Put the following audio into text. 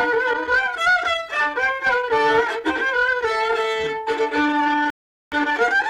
(no speech)